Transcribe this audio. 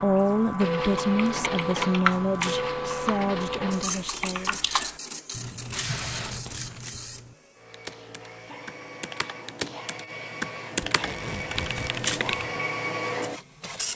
All the bitterness of this knowledge surged into her soul.